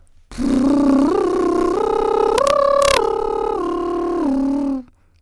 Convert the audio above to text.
(no speech)